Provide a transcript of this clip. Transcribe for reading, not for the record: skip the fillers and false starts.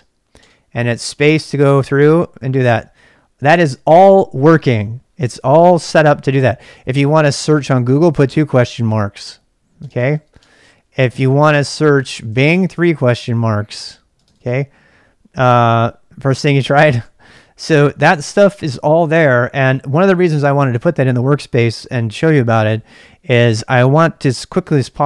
and it's space to go through and do that. That is all working. It's all set up to do that. If you want to search on Google, put 2 question marks. Okay. If you want to search Bing, 3 question marks. Okay. First thing you tried. So that stuff is all there. And one of the reasons I wanted to put that in the workspace and show you about it is I want to, as quickly as possible,